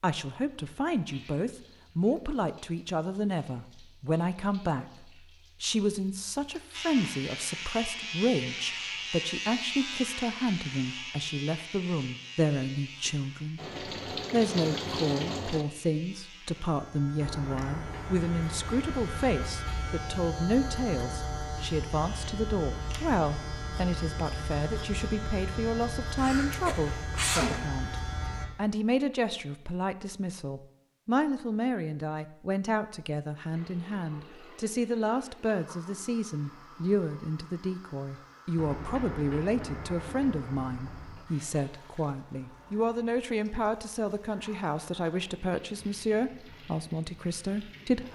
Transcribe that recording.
I shall hope to find you both more polite to each other than ever when I come back." She was in such a frenzy of suppressed rage that she actually kissed her hand to him as she left the room. "They're only children. There's no call, poor things, to part them yet a while." With an inscrutable face that told no tales, she advanced to the door. "Well, then it is but fair that you should be paid for your loss of time and trouble," said the Count. And he made a gesture of polite dismissal. My little Mary and I went out together hand in hand to see the last birds of the season lured into the decoy. "You are probably related to a friend of mine," he said quietly. "You are the notary empowered to sell the country house that I wish to purchase, monsieur?" asked Monte Cristo. "Did